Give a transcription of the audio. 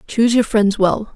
Choose your friends well.